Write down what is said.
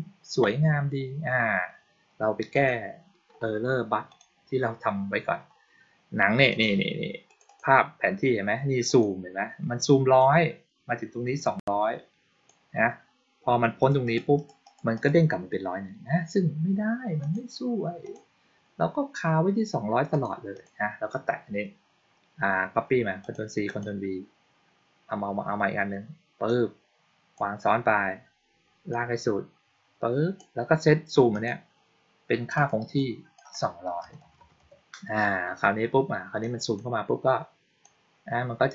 สวยงามดีเราไปแก้ error bug ที่เราทำไว้ก่อนหนังนี่ภาพแผนที่เห็นไหมนี่ซูมเห็นไหมมันซูม100มาถึงตรงนี้200นะพอมันพ้นตรงนี้ปุ๊บมันก็เด้งกลับมาเป็น101นะซึ่งไม่ได้มันไม่สวยเราก็คาไว้ที่200ตลอดเลยนะแล้วก็แตะนี้copy มา Ctrl+C Ctrl+V เอามาอีกอันนึงปึ๊บวางซ้อนไปลากให้สุดปึ๊บแล้วก็เซตซูมอันเนี้ยเป็นค่าคงที่200คราวนี้ปุ๊บคราวนี้มันซูมเข้ามาปุ๊บก็มันก็